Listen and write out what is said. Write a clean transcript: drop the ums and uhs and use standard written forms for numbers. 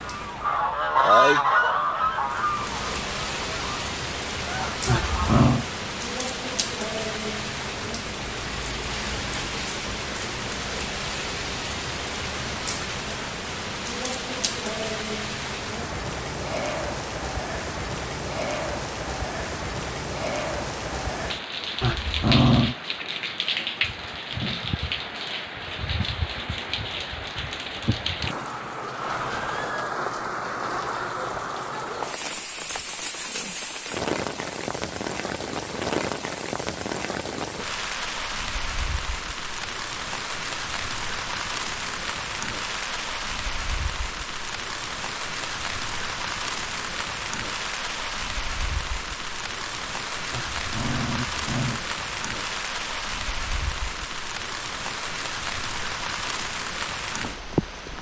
Hi.